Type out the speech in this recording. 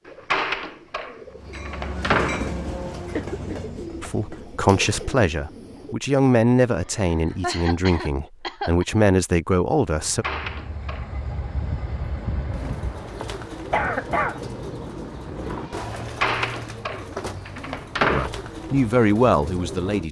Conscious pleasure, which young men never attain in eating and drinking, and which men as they grow older knew very well who was the lady